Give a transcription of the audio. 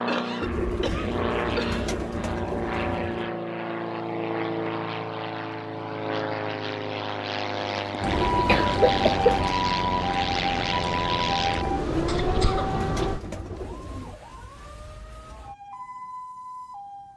(no speech)